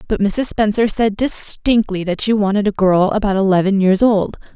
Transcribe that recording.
but Mrs. Spencer said distinctly that she wanted a girl about 11 years old,